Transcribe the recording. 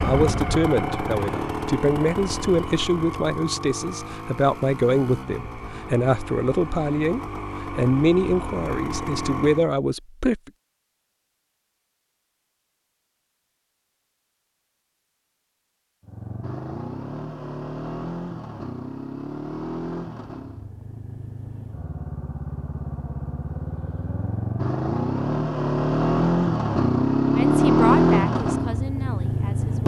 I was determined, however, to bring matters to an issue with my hostesses about my going with them, and after a little parleying and many inquiries as to whether I was perfect